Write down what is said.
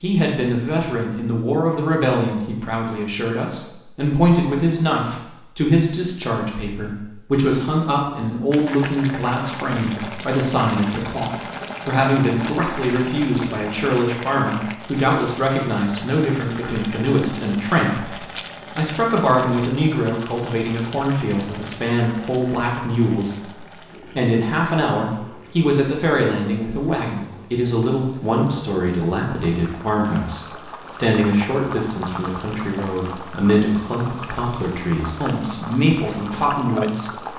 He had been a veteran in the War of the Rebellion, he proudly assured us, and pointed with his knife to his discharge paper, which was hung up in an old-looking glass frame by the side of the clock, for having been gruffly refused by a churlish farmer, who doubtless recognized no difference between a canoeist and a tramp. I struck a bargain with a Negro cultivating a cornfield with a span of coal-black mules, and in half an hour he was at the ferry landing with a wagon. It is a little one-story dilapidated farmhouse, standing a short distance from the country road amid a clump of poplar trees, elms, maples, and cottonwoods.